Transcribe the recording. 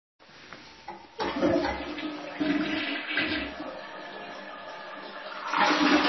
(no speech)